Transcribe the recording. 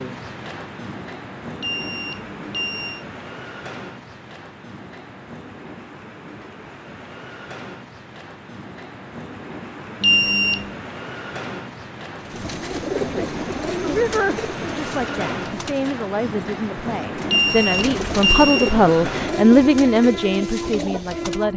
River, just like that, the same as Eliza did in the play. Then I leaped from puddle to puddle, and living in Emma Jane pursued me like the blood.